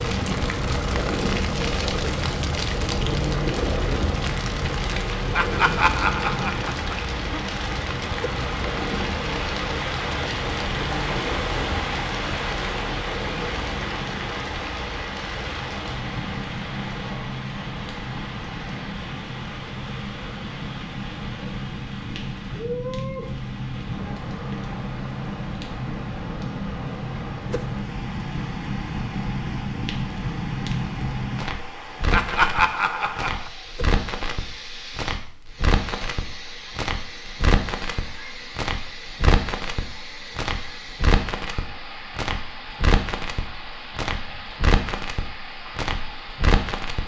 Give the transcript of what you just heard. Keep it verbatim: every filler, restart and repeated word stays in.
(no speech)